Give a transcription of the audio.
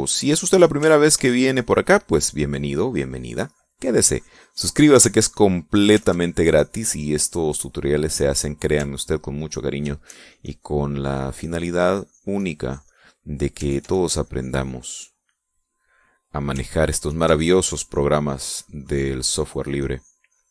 Si es usted la primera vez que viene por acá, pues bienvenido, bienvenida. Quédese, suscríbase que es completamente gratis y estos tutoriales se hacen, créanme usted, con mucho cariño y con la finalidad única de que todos aprendamos a manejar estos maravillosos programas del software libre.